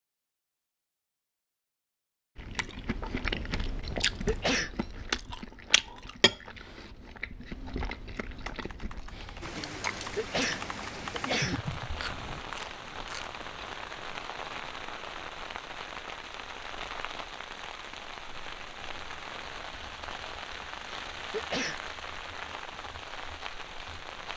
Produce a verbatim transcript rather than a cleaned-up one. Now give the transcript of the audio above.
(no speech)